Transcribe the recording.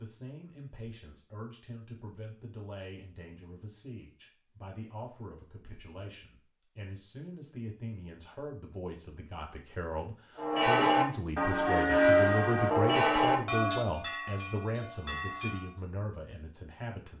The same impatience urged him to prevent the delay and danger of a siege by the offer of a capitulation, and as soon as the Athenians heard the voice of the Gothic herald, they were easily persuaded to deliver the greatest part of their wealth as the ransom of the city of Minerva and its inhabitants.